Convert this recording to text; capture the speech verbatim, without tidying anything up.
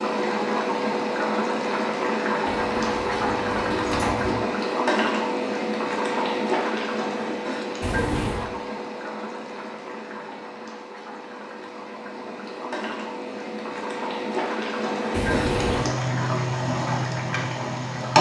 (no speech)